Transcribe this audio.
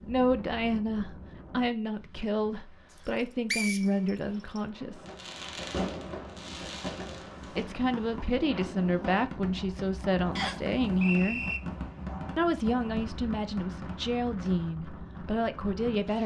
No, Diana, I am not killed, but I think I'm rendered unconscious. It's kind of a pity to send her back when she's so set on staying here. When I was young, I used to imagine it was Geraldine, but I like Cordelia better.